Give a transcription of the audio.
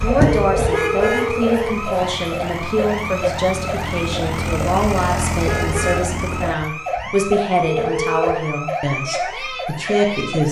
Lord Dorsey boldly pleaded compulsion and appealing for his justification to the long life spent in service of the Crown, was beheaded on Tower Hill. Yes, the track that his